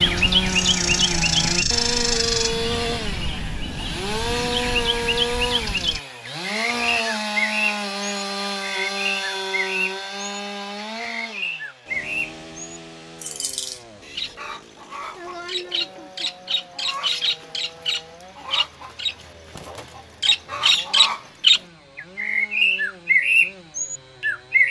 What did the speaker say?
(no speech)